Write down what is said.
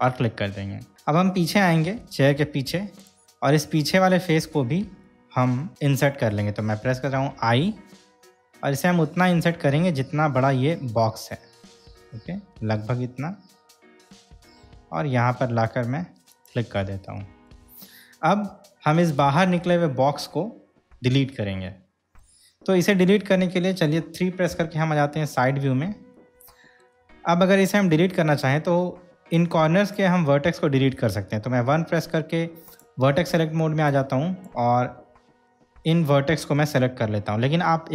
और क्लिक कर देंगे। अब हम पीछे आएंगे चेयर के पीछे और इस पीछे वाले फेस को भी हम इंसर्ट कर लेंगे। तो मैं प्रेस कर रहा हूँ आई और इसे हम उतना इंसर्ट करेंगे जितना बड़ा ये बॉक्स है। ओके, लगभग इतना, और यहाँ पर लाकर मैं क्लिक कर देता हूँ। अब हम इस बाहर निकले हुए बॉक्स को डिलीट करेंगे। तो इसे डिलीट करने के लिए चलिए 3 प्रेस करके हम आ जाते हैं साइड व्यू में। अब अगर इसे हम डिलीट करना चाहें तो इन कॉर्नर्स के हम वर्टेक्स को डिलीट कर सकते हैं। तो मैं 1 प्रेस करके वर्टेक्स सेलेक्ट मोड में आ जाता हूँ और इन वर्टेक्स को मैं सेलेक्ट कर लेता हूँ। लेकिन आप